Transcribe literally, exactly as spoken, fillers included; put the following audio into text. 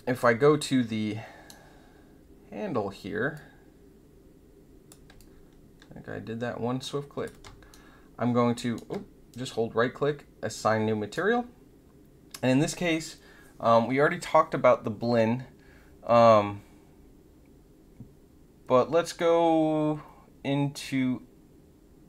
if I go to the handle here, I think I did that one swift click. I'm going to oh, just hold right click, assign new material. And in this case, um, we already talked about the blend, um, but let's go into